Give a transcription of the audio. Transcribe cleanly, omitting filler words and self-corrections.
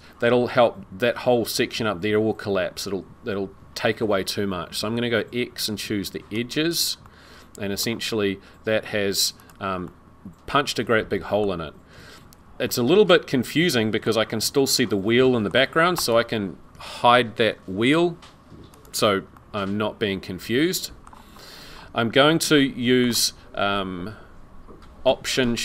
that'll help that whole section up there will collapse. That'll take away too much. So I'm going to go X and choose the edges, and essentially that has punched a great big hole in it. It's a little bit confusing because I can still see the wheel in the background, so I can hide that wheel so I'm not being confused. I'm going to use Option